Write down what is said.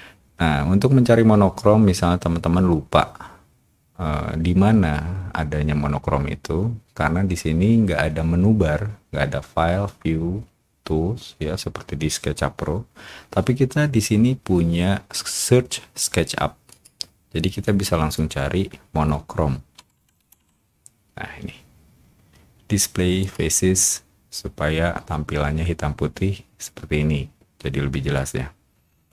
Nah, untuk mencari monokrom misalnya teman-teman lupa di mana adanya monokrom itu, karena di sini nggak ada menu bar, nggak ada file, view, tools ya seperti di SketchUp Pro. Tapi kita di sini punya search SketchUp. Jadi kita bisa langsung cari monokrom. Nah, ini display faces supaya tampilannya hitam putih seperti ini. Jadi lebih jelas ya.